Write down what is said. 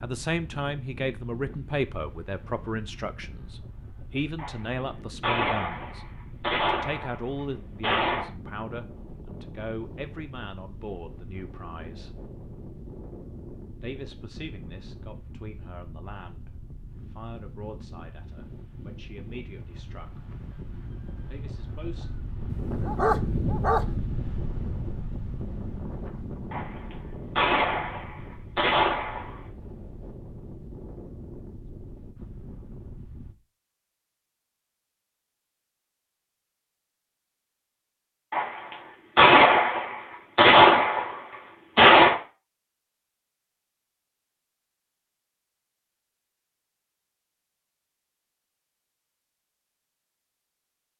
At the same time, he gave them a written paper with their proper instructions, even to nail up the small guns, to take out all the arms and powder, and to go every man on board the new prize. Davis, perceiving this, got between her and the land, and fired a broadside at her, when she immediately struck. Davis's boatswain